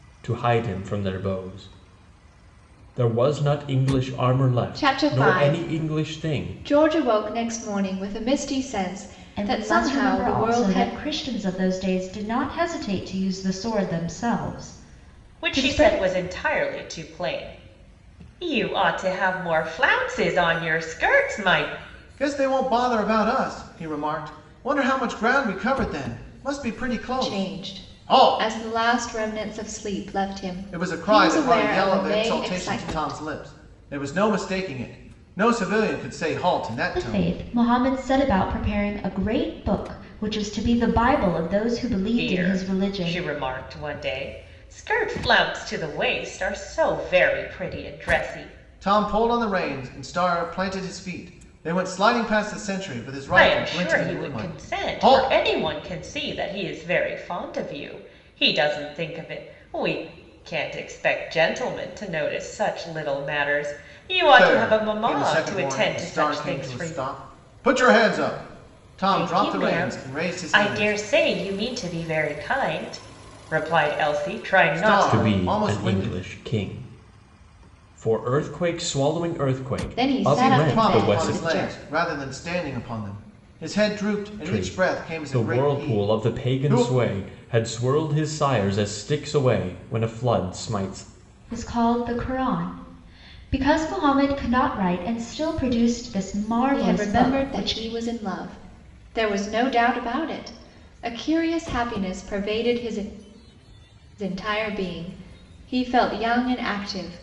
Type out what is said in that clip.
to hide him from their bows. There was not English armour left, Chapter 5. Nor any English thing. George awoke next morning with a misty sense that somehow the world had... Christians of those days did not hesitate to use the sword themselves. Which she said was entirely too plain. You ought to have more flounces on your skirts, Mike. Guess they won't bother about us, he remarked. Wonder how much ground we covered then. Must be pretty close. Changed. Oh! As the last remnants of sleep left him. It was a cry that brought a yell of exultation to Tom's lips. There was no mistaking it. No civilian could say halt in that tone. Faith, Muhammad set about preparing a great book, which was to be the Bible of those who believed in his religion. She remarked one day, skirt flounce to the waist are so very pretty and dressy. Tom pulled on the reins, and Starr planted his feet. They went sliding past the sentry with his rifle glinting in the moonlight. I am sure he would consent, for anyone can see that he is very fond of you. He doesn't think of it. We can't expect gentlemen to notice such little matters. You ought to have a mamma to attend to such things for you. Put your hands up. Tom dropped the reins and raised his hands. I dare say you mean to be very kind, replied Elsie, trying not to be an English king. For earthquake swallowing earthquake, then he sat up on his legs rather than standing upon them. His head drooped, and each breath came as a great whirlpool of the pagan sway had swirled his sires as sticks away when a flood smites. Was called the Quran. Because Muhammad could not write and still produced this marvelous book, remembered that he was in love. There was no doubt about it. A curious happiness pervaded his entire being. He felt young and active,